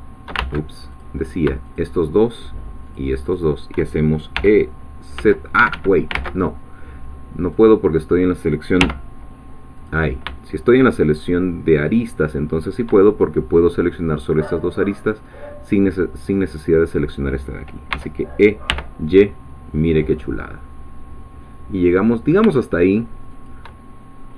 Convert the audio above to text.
decía estos dos y hacemos EZ. No puedo porque estoy en la selección. Si estoy en la selección de aristas, entonces sí puedo, porque puedo seleccionar solo estas dos aristas sin necesidad de seleccionar esta de aquí. Así que EY, mire qué chulada. Y llegamos, digamos, hasta ahí.